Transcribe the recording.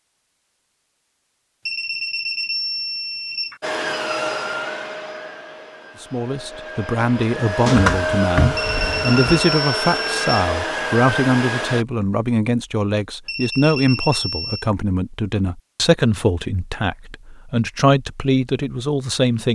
The smallest, the brandy abominable to man, and the visit of a fat sow routing under the table and rubbing against your legs is no impossible accompaniment to dinner. Second fault in tact, and tried to plead that it was all the same thing.